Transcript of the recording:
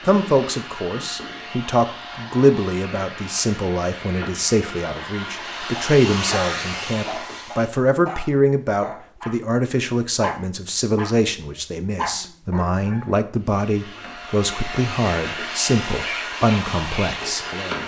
Some folks, of course, who talk glibly about the simple life when it is safely out of reach, betray themselves in camp by forever peering about for the artificial excitements of civilization which they miss. The mind, like the body, grows quickly hard, simple, uncomplex.